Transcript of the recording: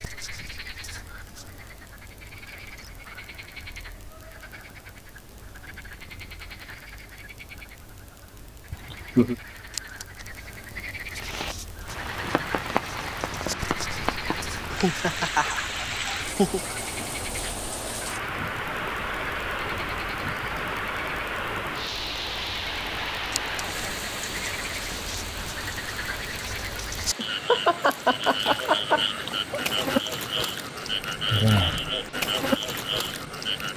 (no speech)